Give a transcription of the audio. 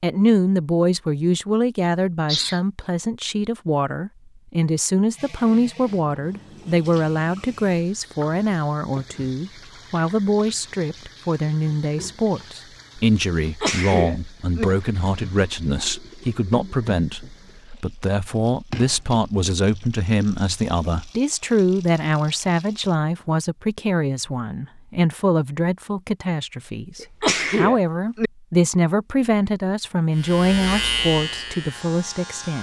At noon, the boys were usually gathered by some pleasant sheet of water, and as soon as the ponies were watered, they were allowed to graze for an hour or two while the boys stripped for their noonday sports. Injury, wrong, and broken-hearted wretchedness he could not prevent, but therefore this part was as open to him as the other. It is true that our savage life was a precarious one, and full of dreadful catastrophes. However, this never prevented us from enjoying our sports to the fullest extent.